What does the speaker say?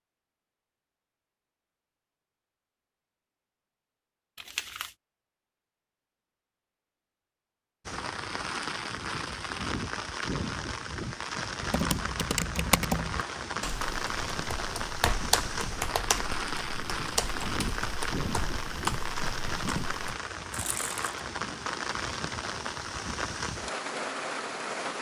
(no speech)